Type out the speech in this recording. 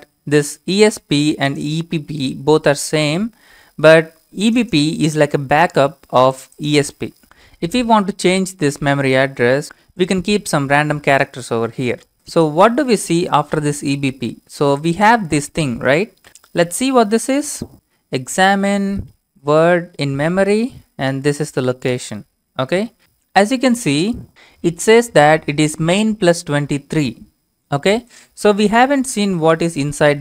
this ESP and EBP both are same, but EBP is like a backup of ESP. If we want to change this memory address, we can keep some random characters over here. So what do we see after this EBP? So we have this thing, right? Let's see what this is. Examine word in memory, and this is the location. Okay. As you can see, it says that it is main plus 23. Okay. So we haven't seen what is inside